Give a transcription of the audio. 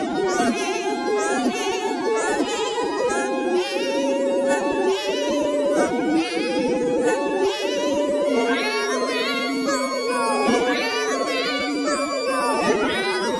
(no speech)